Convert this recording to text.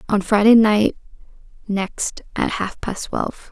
on Friday night next at 12:30.